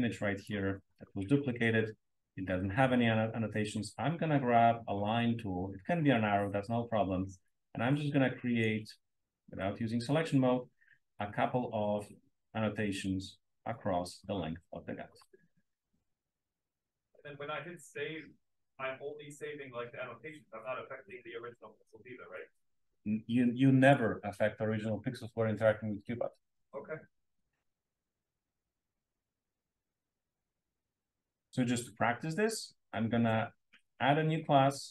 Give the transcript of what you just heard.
image right here that was duplicated. It doesn't have any annotations. I'm going to grab a line tool. It can be an arrow, that's no problem. And I'm just going to create, without using selection mode, a couple of annotations across the length of the gut. And then when I hit save, I'm only saving like the annotations. I'm not affecting the original pixels either, right? You never affect original pixels when interacting with Qbot. Okay. So just to practice this, I'm gonna add a new class